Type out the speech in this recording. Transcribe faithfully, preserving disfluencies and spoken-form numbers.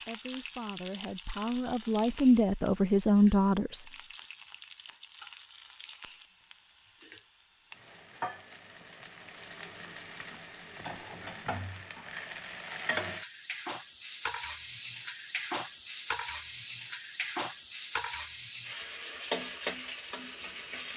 Every father had power of life and death over his own daughters.